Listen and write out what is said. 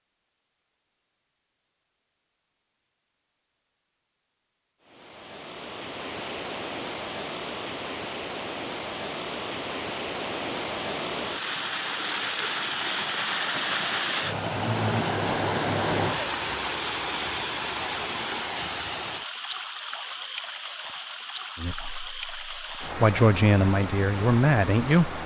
Why, Georgiana, my dear, you're mad, ain't you?